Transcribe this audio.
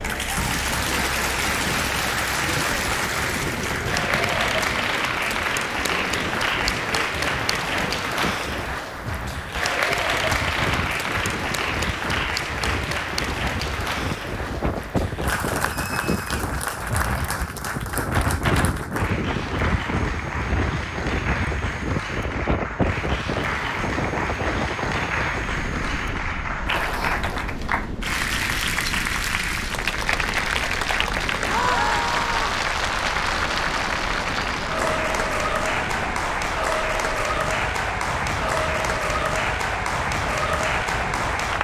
(no speech)